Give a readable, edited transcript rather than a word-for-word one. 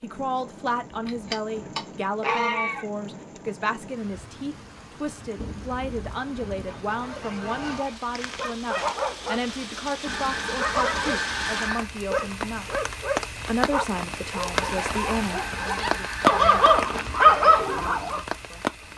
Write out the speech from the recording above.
He crawled flat on his belly, galloped on all fours, took his basket in his teeth, twisted, glided, undulated, wound from one dead body to another, and emptied the cartridge box or cartouche as a monkey opened his mouth. Another sign of the times was the owner.